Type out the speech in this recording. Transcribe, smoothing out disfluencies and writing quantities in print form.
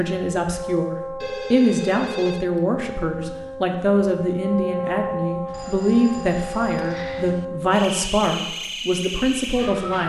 is obscure. It is doubtful if their worshippers, like those of the Indian Agni, believed that fire, the vital spark, was the principle of life